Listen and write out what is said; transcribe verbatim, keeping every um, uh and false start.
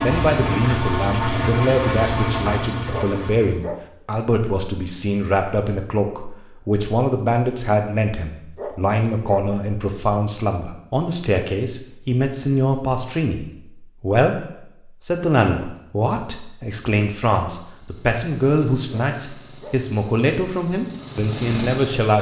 Then by the gleam of a lamp, similar to that which lighted the columbarium, Albert was to be seen wrapped up in a cloak which one of the bandits had lent him, lying in a corner in profound slumber. On the staircase he met Signor Pastrini. "Well?" said the landlord. "What!" exclaimed Franz, "the peasant girl who snatched his mocoletto from him? Then never shall I